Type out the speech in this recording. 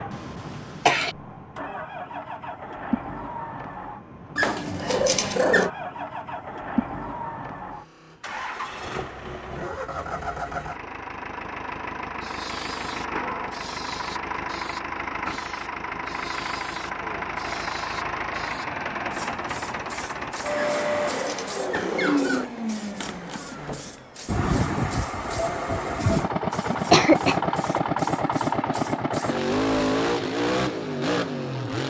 (no speech)